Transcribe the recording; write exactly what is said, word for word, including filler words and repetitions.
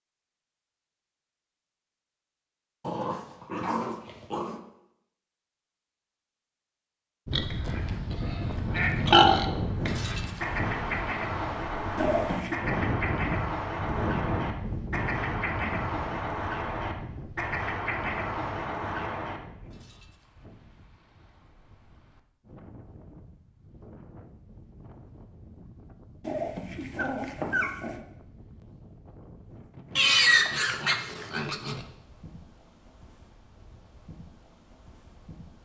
(no speech)